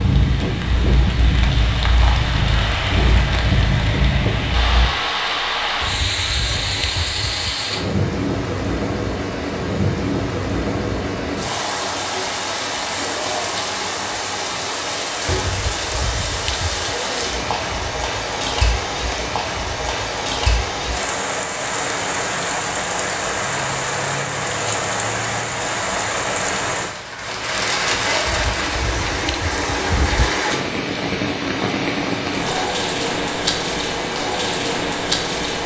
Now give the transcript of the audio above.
(no speech)